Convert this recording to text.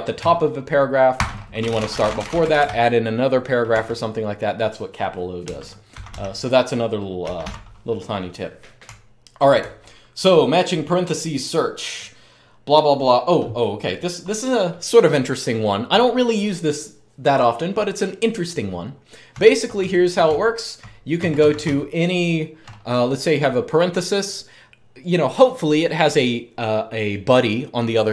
at the top of a paragraph and you want to start before that, add in another paragraph or something like that, that's what capital O does. So that's another little tiny tip. All right, so matching parentheses search, blah, blah, blah. Oh, okay, this is a sort of interesting one. I don't really use this that often, but it's an interesting one. Basically, here's how it works. You can go to any, let's say you have a parenthesis, you know, hopefully it has a buddy on the other